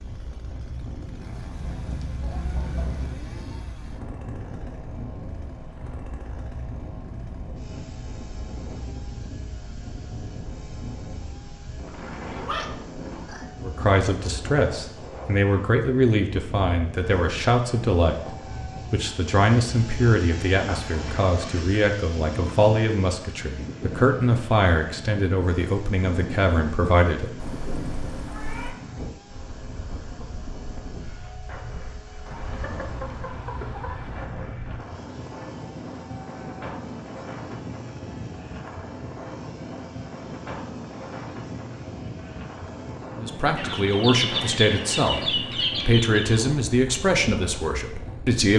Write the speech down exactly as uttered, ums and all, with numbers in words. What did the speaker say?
Were cries of distress, and they were greatly relieved to find that there were shouts of delight, which the dryness and purity of the atmosphere caused to re-echo like a volley of musketry. The curtain of fire extended over the opening of the cavern provided it. It is practically a worship of the state itself. Patriotism is the expression of this worship. It's